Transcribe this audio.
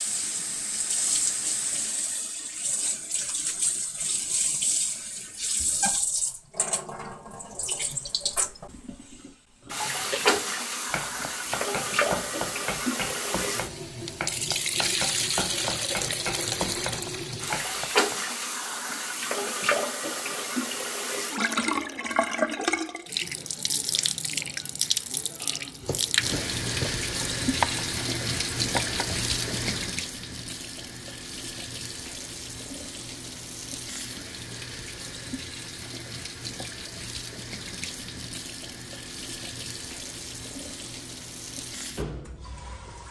(no speech)